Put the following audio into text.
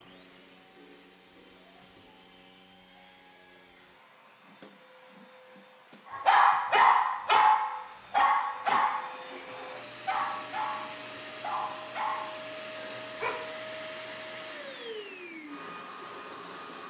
(no speech)